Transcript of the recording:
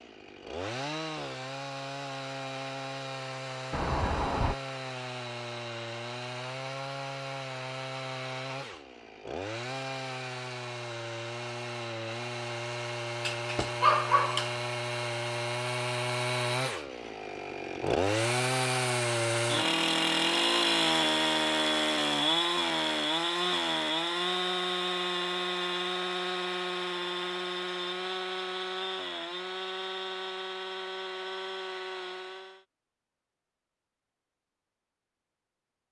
(no speech)